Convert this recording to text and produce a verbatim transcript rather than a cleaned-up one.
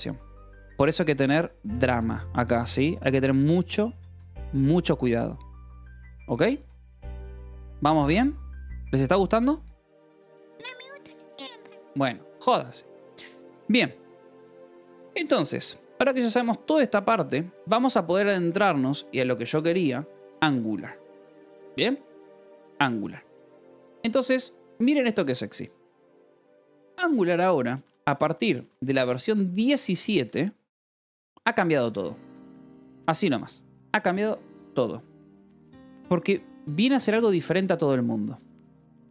Por eso hay que tener drama acá, ¿sí? Hay que tener mucho, mucho cuidado. ¿Ok? ¿Vamos bien? ¿Les está gustando? No me gusta que entra. Bueno, jódase. Bien. Entonces, ahora que ya sabemos toda esta parte, vamos a poder adentrarnos, y a lo que yo quería, Angular. ¿Bien? Angular. Entonces, miren esto que sexy. Angular ahora, a partir de la versión diecisiete, ha cambiado todo. Así nomás. Ha cambiado todo. Porque viene a ser algo diferente a todo el mundo.